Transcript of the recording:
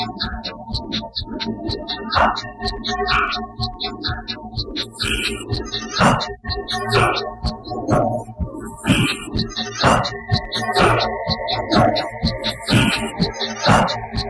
(no speech)